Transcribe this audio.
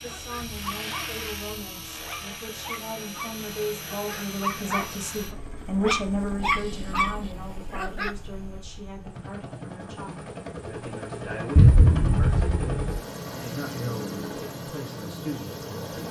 The song in My Fatal Romance, with which she had in former days lulled her little Cosette to sleep, and which had never recurred to her mind in all the 5 years during which she had been parted from her child. It's not the old place in the studio.